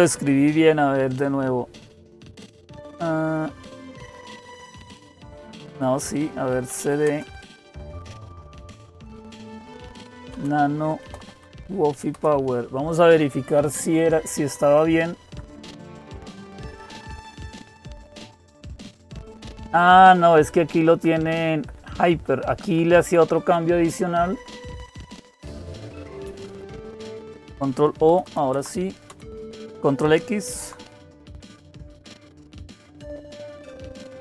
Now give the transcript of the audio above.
Lo escribí bien, a ver de nuevo. No, sí, a ver, CD. Nano Wofi Power. Vamos a verificar si estaba bien. Ah, no, es que aquí lo tienen Hyper. Aquí le hacía otro cambio adicional. Control O, ahora sí. Control X.